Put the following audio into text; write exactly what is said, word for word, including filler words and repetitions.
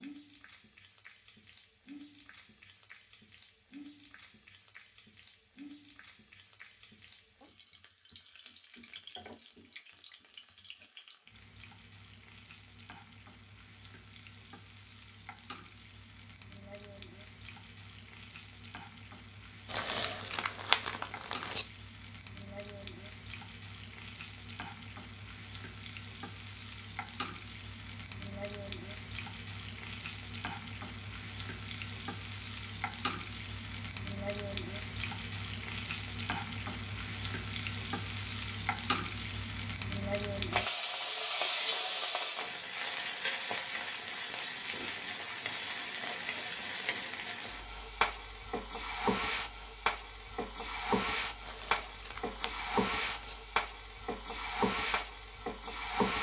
(no speech)